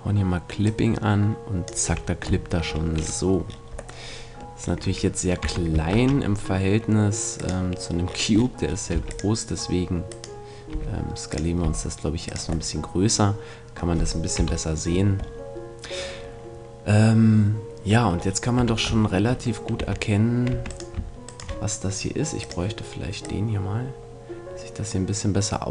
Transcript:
Hauen hier mal Clipping an und zack, da klippt er schon so. Das ist natürlich jetzt sehr klein im Verhältnis zu einem Cube, der ist sehr groß, deswegen skalieren wir uns das, glaube ich, erst noch ein bisschen größer. Kann man das ein bisschen besser sehen. Ja, und jetzt kann man doch schon relativ gut erkennen, was das hier ist. Ich bräuchte vielleicht den hier mal, dass ich das hier ein bisschen besser